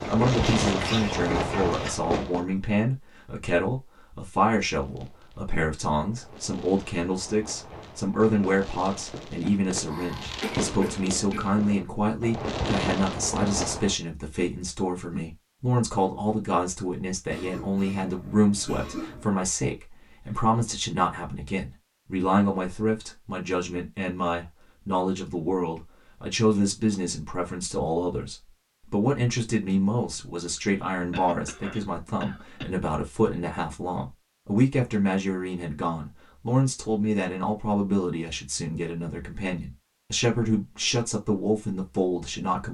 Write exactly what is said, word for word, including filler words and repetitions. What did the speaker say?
Among the pieces of furniture on the floor I saw a warming pan, a kettle, a fire shovel, a pair of tongs, some old candlesticks, some earthenware pots, and even a syringe. He spoke to me so kindly and quietly that I had not the slightest suspicion of the fate in store for me. Lawrence called all the gods to witness that he had only had the room swept for my sake, and promised it should not happen again. Relying on my thrift, my judgment, and my knowledge of the world, I chose this business in preference to all others. But what interested me most was a straight iron bar as thick as my thumb and about a foot and a half long. A week after Mazarin had gone, Lawrence told me that in all probability I should soon get another companion. A shepherd who shuts up the wolf in the fold should not